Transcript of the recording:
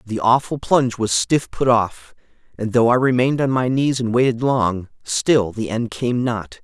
The awful plunge was stiff put off, and though I remained on my knees and waited long, still the end came not.